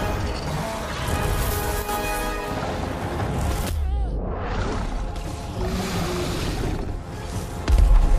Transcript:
(no speech)